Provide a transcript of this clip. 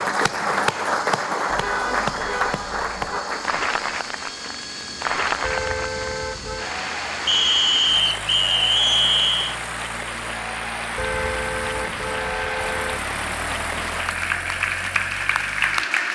(no speech)